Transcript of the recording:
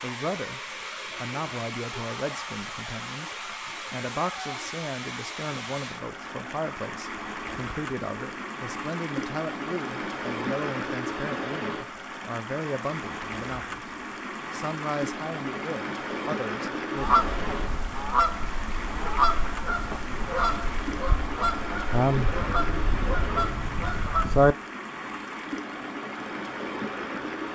a rudder, a novel idea to our red-skinned companions, and a box of sand in the stern of one of the boats for a fireplace, concluded our resplendent metallic blue and yellow and transparent green are very abundant in the Monopoly. Some rise high into the air, others little. Sorry.